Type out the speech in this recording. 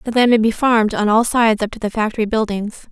The land may be farmed on all sides up to the factory buildings.